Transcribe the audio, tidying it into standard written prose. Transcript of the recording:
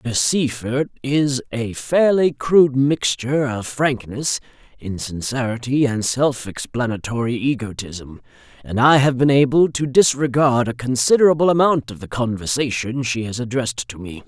A seaflirt is a fairly crude mixture of frankness, insincerity, and self-explanatory egotism, and I have been able to disregard a considerable amount of the conversation she has addressed to me.